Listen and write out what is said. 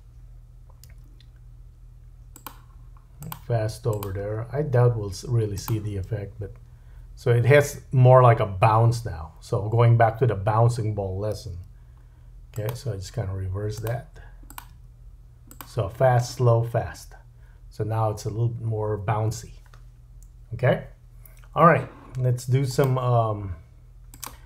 fast over there. I doubt we'll really see the effect, but so it has more like a bounce now. So going back to the bouncing ball lesson. Okay, so I just kind of reverse that. So fast, slow, fast. So now it's a little bit more bouncy. Okay, all right, let's do some